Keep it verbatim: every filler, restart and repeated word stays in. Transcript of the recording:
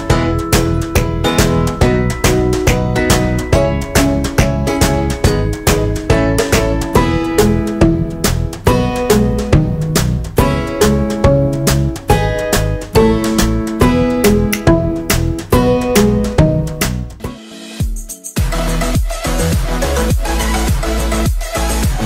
(no speech)